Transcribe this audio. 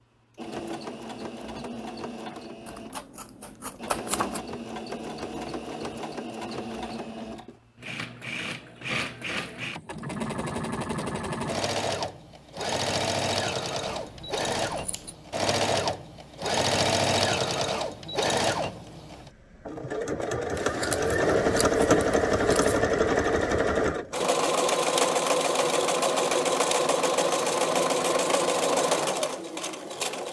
(no speech)